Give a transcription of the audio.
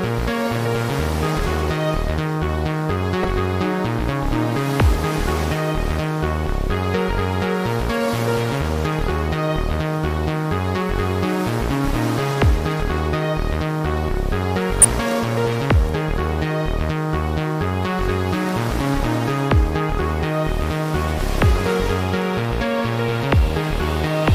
(no speech)